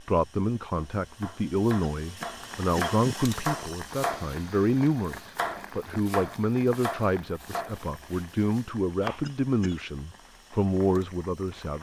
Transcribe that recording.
brought them in contact with the Illinois and Algonquin people at that time very numerous, but who, like many other tribes at this epoch, were doomed to a rapid diminution from wars with other savage